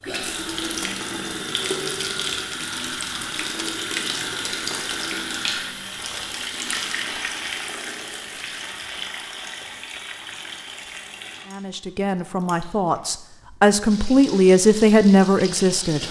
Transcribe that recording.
Vanished again from my thoughts, as completely as if they had never existed.